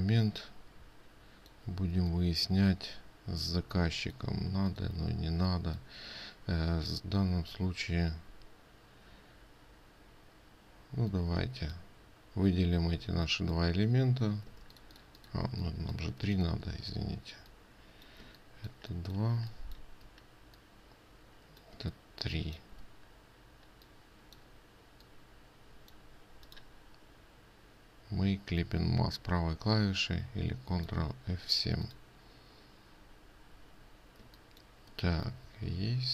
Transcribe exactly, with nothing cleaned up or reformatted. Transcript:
момент будем выяснять с заказчиком, надо, но не надо. В данном случае, ну давайте выделим эти наши два элемента. А, ну, нам же три надо, извините. Это два, это три. Make Clipping Mask правой клавишей или контрол эф семь. Так, есть.